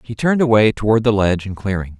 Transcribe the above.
He turned away toward the ledge and clearing.